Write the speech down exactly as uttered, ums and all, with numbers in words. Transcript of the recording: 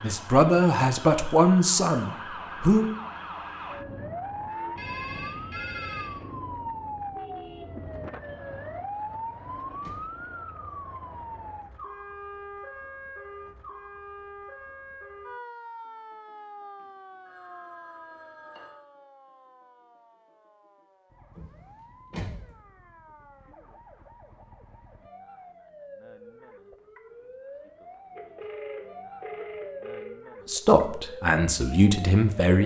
This brother has but one son, who... stopped and saluted him very